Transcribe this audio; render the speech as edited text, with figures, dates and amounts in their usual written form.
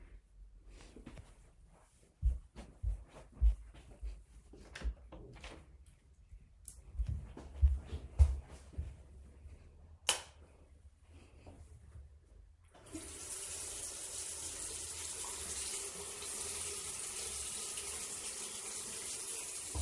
(no speech)